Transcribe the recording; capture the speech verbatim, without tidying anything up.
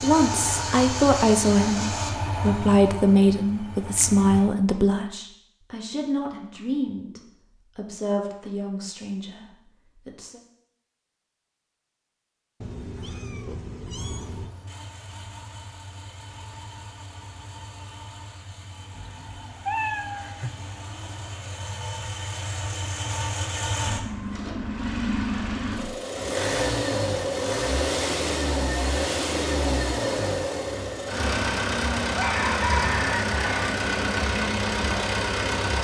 "Once I thought I saw him," replied the maiden with a smile and a blush. "I should not have dreamed," observed the young stranger, "that so